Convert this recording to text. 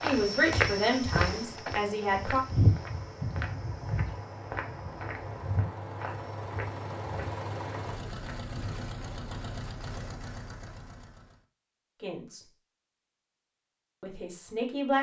He was rich for them times, as he had with his snaky black